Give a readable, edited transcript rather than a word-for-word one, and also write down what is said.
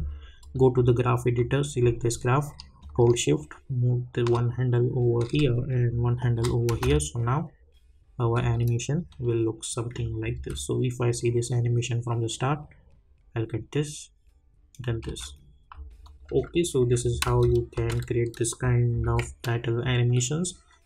Go to the graph editor, select this graph, hold shift, move the one handle over here and one handle over here. So now our animation will look something like this. So if I see this animation from the start, I'll get this, then this. Okay, so this is how you can create this kind of title animations